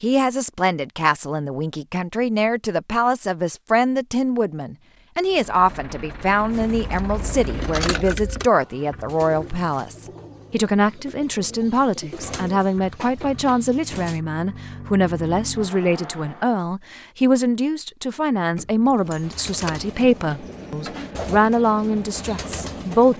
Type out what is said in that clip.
He has a splendid castle in the Winkie Country near to the palace of his friend the Tin Woodman, and he is often to be found in the Emerald City, where he visits Dorothy at the royal palace. He took an active interest in politics, and having met quite by chance a literary man, who nevertheless was related to an earl, he was induced to finance a moribund society paper. Ran along in distress, both